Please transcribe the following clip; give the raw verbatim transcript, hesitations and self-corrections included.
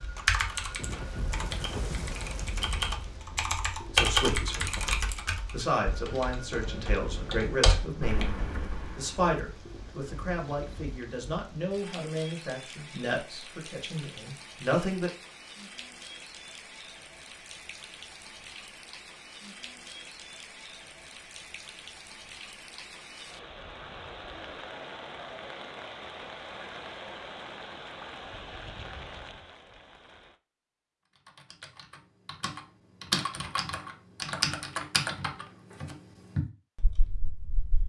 So Squidward's fearful. Besides, a blind search entails a great risk with naming. The spider, with the crab-like figure, does not know how to manufacture nets for catching game. Nothing but